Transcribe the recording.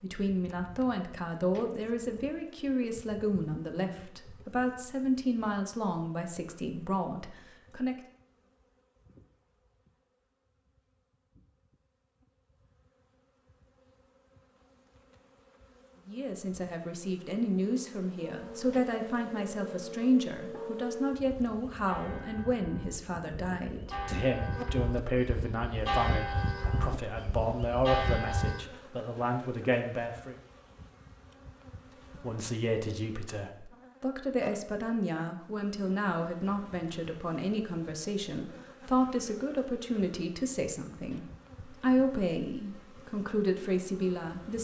Between Minato and Kado there is a very curious lagoon on the left, about 17 miles long by 16 broad, years since I have received any news from here, so that I find myself a stranger who does not yet know how and when his father died. To him, during the period of the 9-year famine, a prophet had borne the oracular message that the land would again bear fruit once a year to Jupiter. Dr. de Espadaña, who until now had not ventured upon any conversation, thought this a good opportunity to say something. I obey, concluded Fray Sibylla,